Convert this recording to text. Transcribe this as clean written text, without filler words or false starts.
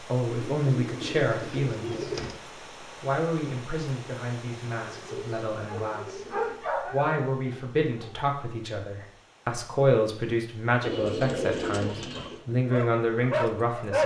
Oh, if only we could share our feelings. Why were we imprisoned behind these masks of metal and glass? Why were we forbidden to talk with each other? Glass coils produced magical effects at times, lingering on the wrinkled roughness